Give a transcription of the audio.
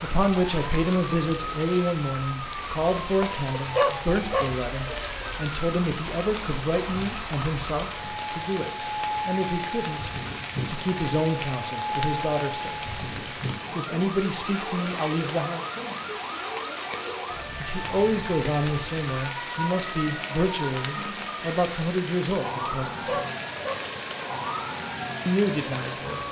Upon which I paid him a visit early one morning, called for a candle, burnt the letter, and told him if he ever could write me and himself, to do it, and if he couldn't, to keep his own counsel for his daughter's sake. If anybody speaks to me, I'll leave the house. If he always goes on in the same way, he must be virtually about 200 years old at present. He knew it did not exist.